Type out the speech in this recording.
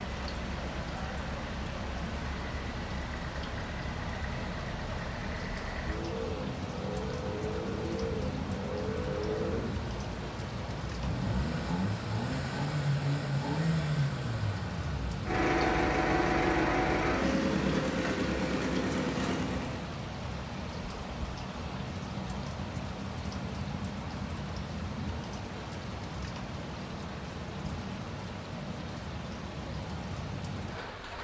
(no speech)